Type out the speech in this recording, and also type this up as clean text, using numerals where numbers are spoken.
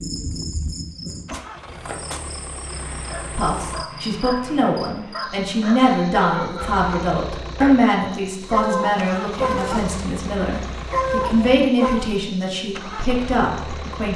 Puffs, she spoke to no one, and she never dined with a table d'hôte. Her man, at least, thought his manner of looking an offense to Miss Miller. It conveyed an imputation that she picked up